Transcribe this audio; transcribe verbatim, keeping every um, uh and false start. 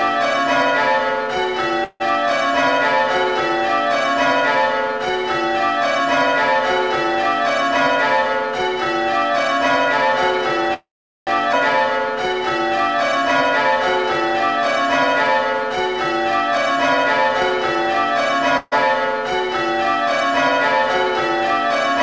(no speech)